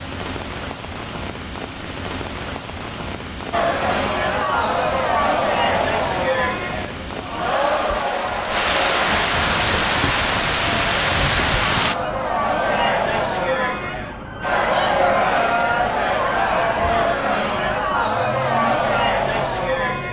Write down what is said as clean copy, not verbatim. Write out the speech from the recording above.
(no speech)